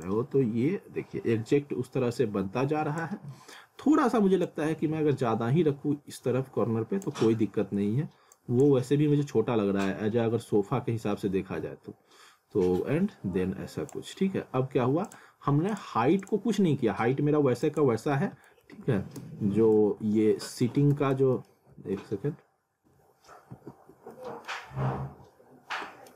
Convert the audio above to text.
हो तो ये देखिए एग्जैक्ट उस तरह से बनता जा रहा है। थोड़ा सा मुझे लगता है कि मैं अगर ज़्यादा ही रखूँ इस तरफ कॉर्नर पे तो कोई दिक्कत नहीं है, वो वैसे भी मुझे छोटा लग रहा है एज अगर सोफ़ा के हिसाब से देखा जाए तो एंड देन ऐसा कुछ। ठीक है, अब क्या हुआ, हमने हाइट को कुछ नहीं किया, हाइट मेरा वैसे का वैसा है। ठीक है, जो ये सीटिंग का जो एक सेकेंड